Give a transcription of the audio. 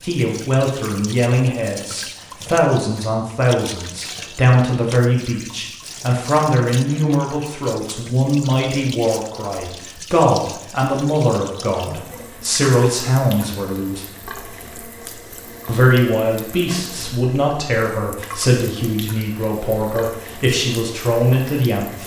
field weltering yelling heads, thousands on thousands, down to the very beach, and from their innumerable throats one mighty war cry, God and the Mother of God. Cyril's hounds were loosed. Very wild beasts would not tear her, said the huge Negro porker, if she was thrown into the amphitheatre.